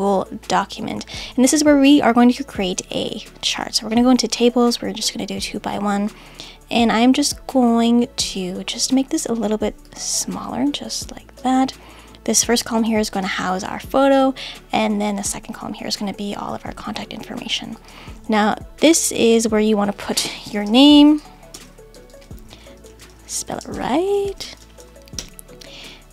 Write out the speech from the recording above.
document, and this is where we are going to create a chart. So we're going to go into tables. We're just going to do 2 by 1, and I'm just going to make this a little bit smaller, just like that. This first column here is going to house our photo, and then the second column here is going to be all of our contact information. Now this is where you want to put your name, spell it right,